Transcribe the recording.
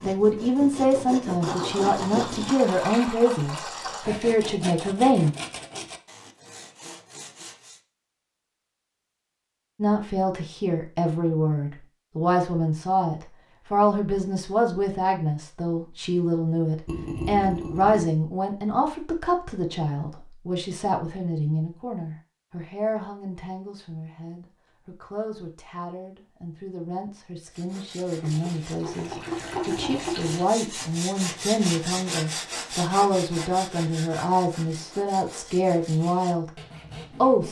They would even say sometimes that she ought not to hear her own praises, for fear it should make her vain. Not fail to hear every word. The wise woman saw it, for all her business was with Agnes, though she little knew it, and, rising, went and offered the cup to the child, where she sat with her knitting in a corner. Her hair hung in tangles from her head, her clothes were tattered, and through the rents her skin showed in many places. Her cheeks were white and worn thin with hunger. The hollows were dark under her eyes, and they stood out scared and wild. "Oh!"